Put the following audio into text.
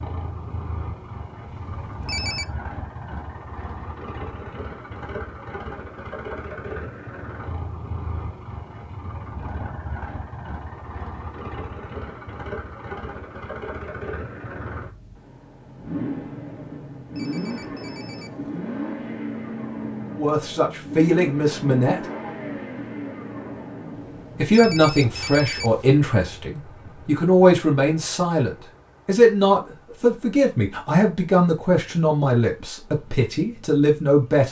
Worth such feeling, Miss Manette? If you have nothing fresh or interesting, you can always remain silent. Is it not, forgive me, I have begun the question on my lips, a pity to live no better?